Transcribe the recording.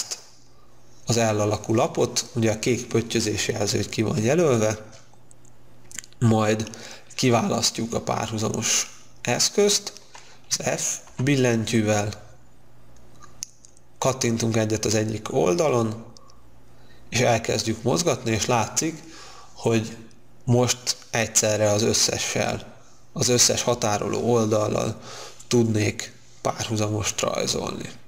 az L alakú lapot, ugye a kék pöttyözés jelző, hogy ki van jelölve, majd kiválasztjuk a párhuzamos eszközt, az F billentyűvel, kattintunk egyet az egyik oldalon, és elkezdjük mozgatni, és látszik, hogy most egyszerre az összes határoló oldallal tudnék párhuzamost rajzolni.